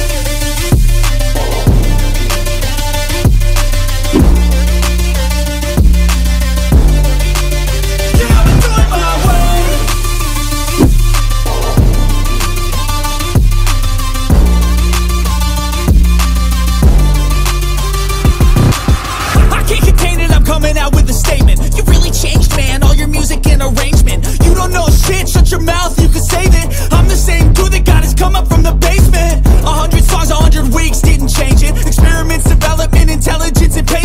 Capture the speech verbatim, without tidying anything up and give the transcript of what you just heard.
(no speech)